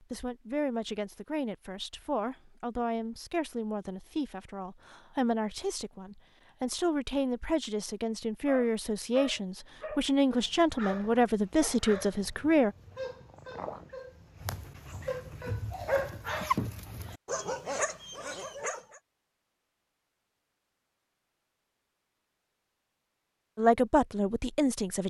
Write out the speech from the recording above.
This went very much against the grain at first, for, although I am scarcely more than a thief after all, I am an artistic one, and still retain the prejudice against inferior associations, which an English gentleman, whatever the vicissitudes of his career, like a butler with the instincts of a